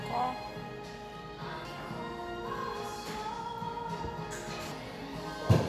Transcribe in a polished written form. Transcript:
(no speech)